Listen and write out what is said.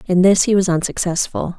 In this he was unsuccessful.